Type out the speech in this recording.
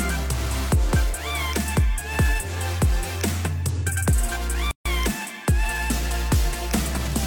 (no speech)